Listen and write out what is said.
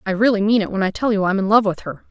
I really mean it when I tell you I'm in love with her.